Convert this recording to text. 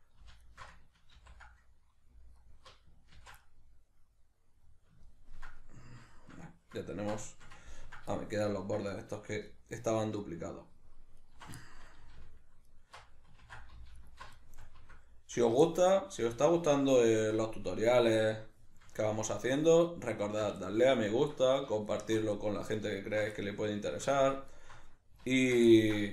Ya tenemos... Ah, me quedan los bordes estos que estaban duplicados. Si os está gustando los tutoriales que vamos haciendo, recordad darle a me gusta, compartirlo con la gente que creáis que le puede interesar y